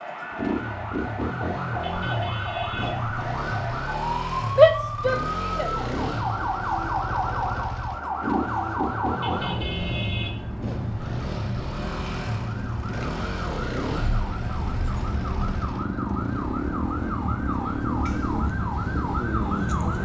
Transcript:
Mr. Peanut!